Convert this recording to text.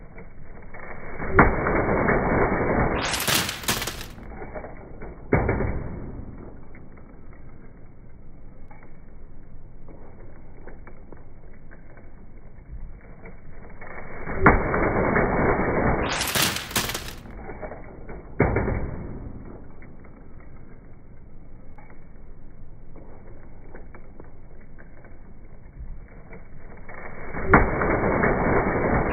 (no speech)